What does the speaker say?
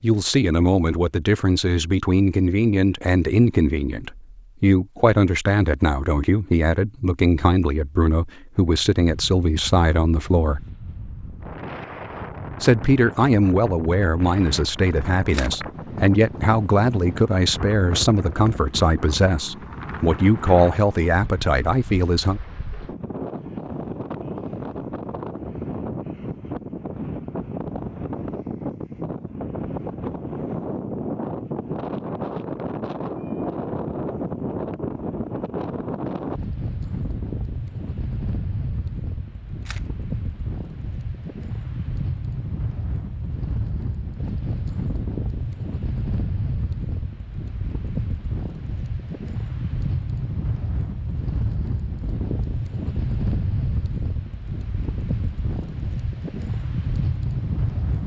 You'll see in a moment what the difference is between convenient and inconvenient. You quite understand it now, don't you?" he added, looking kindly at Bruno, who was sitting at Sylvie's side on the floor. Said Peter, "I am well aware mine is a state of happiness, and yet how gladly could I spare some of the comforts I possess. What you call healthy appetite I feel is